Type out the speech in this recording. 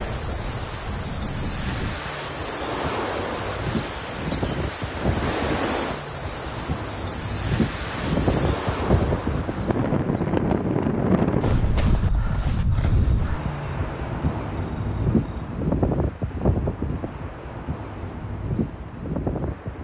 (no speech)